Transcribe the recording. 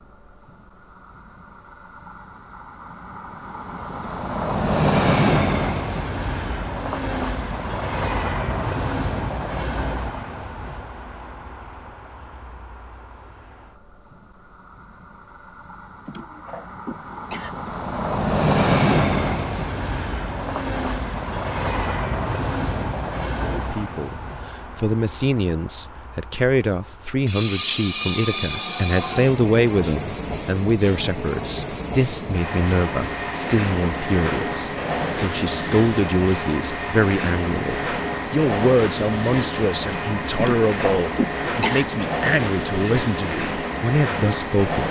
For the Messenians had carried off 300 sheep from Ithaca, and had sailed away with them, and with their shepherds. This made Minerva still more furious, so she scolded Ulysses very angrily. "Your words are monstrous and intolerable. It makes me angry to listen to you." When he had thus spoken,